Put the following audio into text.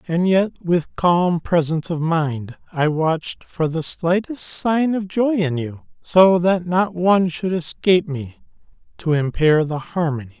and yet with calm presence of mind I watched for the slightest sign of joy in you, so that not one should escape me to impair the harmony